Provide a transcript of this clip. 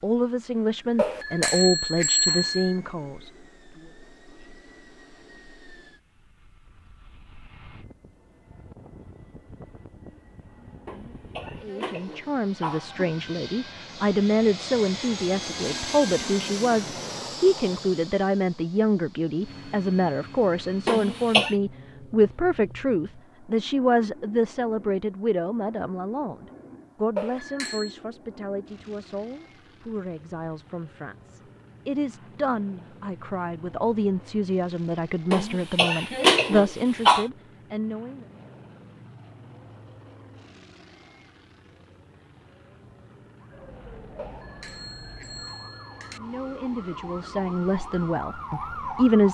all of us Englishmen, and all pledged to the same cause. And charms of the strange lady, I demanded so enthusiastically of Talbot who she was. He concluded that I meant the younger beauty, as a matter of course, and so informed me, with perfect truth, that she was the celebrated widow Madame Lalande. God bless him for his hospitality to us all, poor exiles from France. It is done, I cried with all the enthusiasm that I could muster at the moment, thus interested, and knowing that no individual sang less than well, even as